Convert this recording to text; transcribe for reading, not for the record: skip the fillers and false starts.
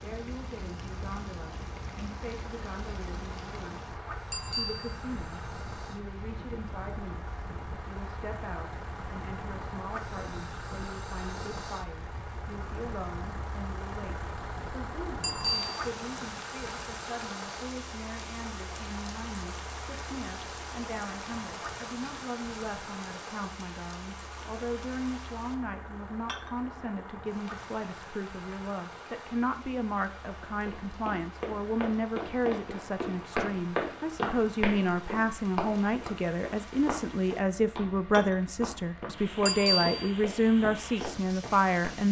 There you will get into a gondola and pay for the gondolier you want to the casino. You will reach it in 5 minutes. You will step out and enter a small apartment where you will find a good fire. You will be alone and you will wait. For whom? The reason is that suddenly the foolish Mary Andrews came behind me, picked me up, and down I tumbled. I do not love you less on that account, my darling, although during this long night you have not condescended to give me the slightest proof of your love. That cannot be a mark of kind compliance, for a woman never carries it to such an extreme. I suppose you mean our passing a whole night together, as innocently as if we were brother and sister. Before daylight we resumed our seats near the fire, and